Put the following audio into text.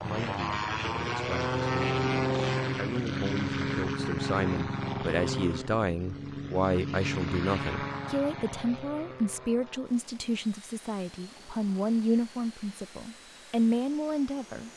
Might be. I will believe he killed Sir Simon, but as he is dying, why, I shall do nothing. Curate the temporal and spiritual institutions of society upon one uniform principle, and man will endeavor,